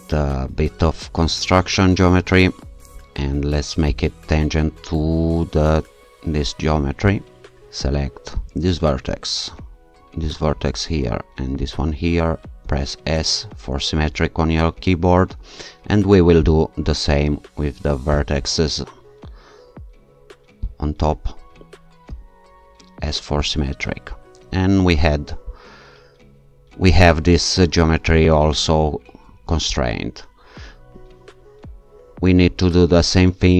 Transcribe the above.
a bit of construction geometry, and let's make it tangent to this geometry. Select this vertex here, and this one here. Press S for symmetric on your keyboard, and we will do the same with the vertexes on top. S for symmetric, and we have this geometry also constrained. We need to do the same thing